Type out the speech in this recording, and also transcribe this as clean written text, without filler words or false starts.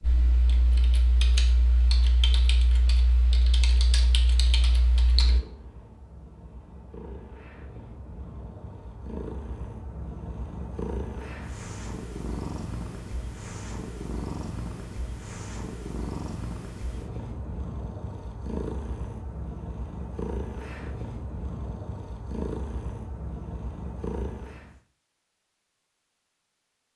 (no speech)